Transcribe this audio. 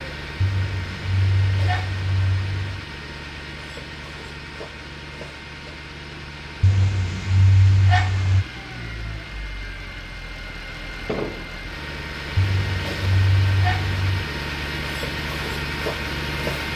(no speech)